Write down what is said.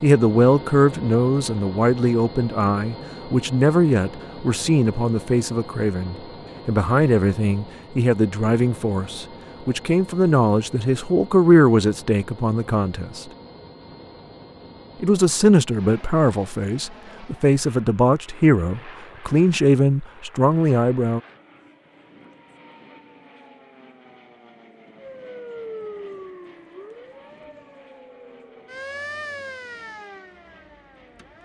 He had the well-curved nose and the widely opened eye, which never yet were seen upon the face of a craven. And behind everything, he had the driving force, which came from the knowledge that his whole career was at stake upon the contest. It was a sinister but powerful face, the face of a debauched hero, clean-shaven, strongly eyebrowed.